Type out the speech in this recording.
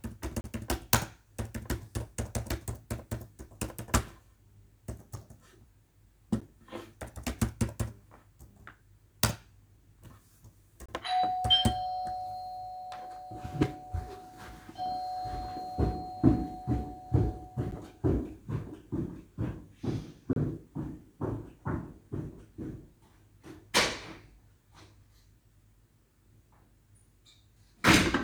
(no speech)